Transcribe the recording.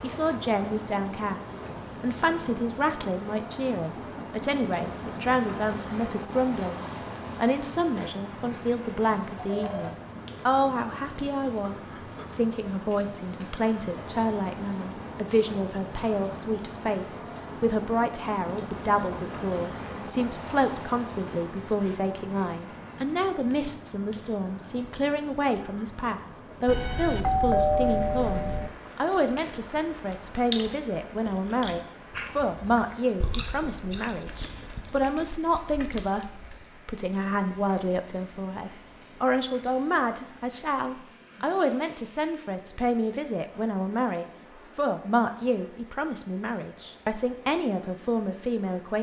He saw Jem was downcast, and fancied his rattling might cheer him; at any rate it drowned his aunt's muttered grumblings, and in some measure concealed the blank of the evening. Oh, how happy I was, sinking her voice into a plaintive childlike murmur, a vision of her pale sweet face, with her bright hair all bedabbled with gore, seemed to float constantly before his aching eyes. And now the mists and the storm seemed clearing away from his path, though it still was full of stinging thorns. I always meant to send for her to pay me a visit when I were married, for, mark you, he promised me marriage. But I must not think of her," putting her hand wildly up to her forehead, "or I shall go mad, I shall. I always meant to send for her to pay me a visit when I were married, for, mark you, he promised me marriage," pressing any of her former female acquaintances